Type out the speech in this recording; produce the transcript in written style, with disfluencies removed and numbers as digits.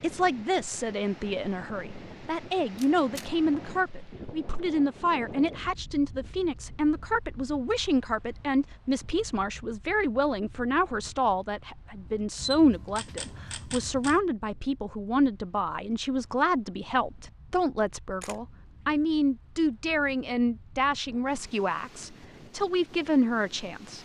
"It's like this," said Anthea in a hurry. "That egg, you know, that came in the carpet. We put it in the fire, and it hatched into the phoenix, and the carpet was a wishing carpet, and Miss Peasemarsh was very willing, for now her stall, that had been so neglected, was surrounded by people who wanted to buy, and she was glad to be helped. Don't let's burgle. I mean, do daring and dashing rescue acts, till we've given her a chance.